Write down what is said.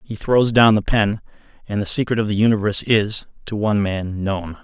He throws down the pen, and the secret of the universe is, to one man, known.